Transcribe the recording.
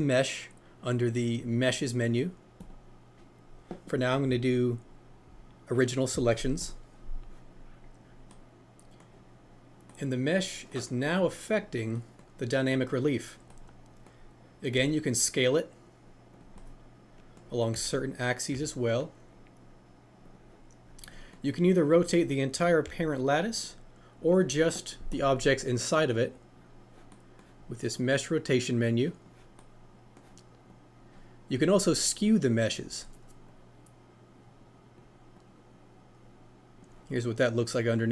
mesh under the meshes menu. For now, I'm going to do original selections. And the mesh is now affecting the dynamic relief. Again, you can scale it along certain axes as well. You can either rotate the entire parent lattice or just the objects inside of it with this mesh rotation menu. You can also skew the meshes. Here's what that looks like underneath.